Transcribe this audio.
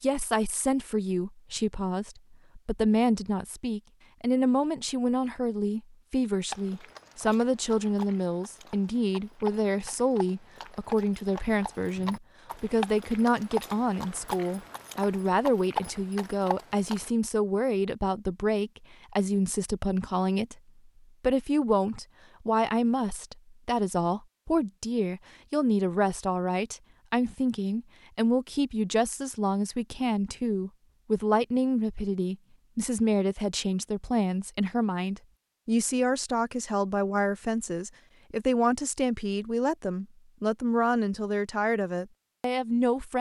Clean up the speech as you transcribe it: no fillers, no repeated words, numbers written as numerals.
Yes, I sent for you." She paused, but the man did not speak, and in a moment she went on hurriedly, feverishly. Some of the children in the mills, indeed, were there solely, according to their parents' version, because they could not get on in school. "I would rather wait until you go, as you seem so worried about the break, as you insist upon calling it. But if you won't, why, I must, that is all. Poor dear, you'll need a rest all right, I'm thinking, and we'll keep you just as long as we can, too." With lightning rapidity, Mrs. Meredith had changed their plans, in her mind. "You see, our stock is held by wire fences. If they want to stampede, we let them. Let them run until they're tired of it." "I have no friends